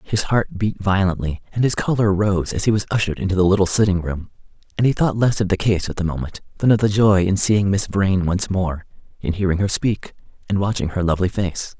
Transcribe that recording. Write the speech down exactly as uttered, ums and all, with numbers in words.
His heart beat violently, and his color rose as he was ushered into the little sitting room, and he thought less of the case at the moment than of the joy in seeing Miss Vrain once more, in hearing her speak, and watching her lovely face.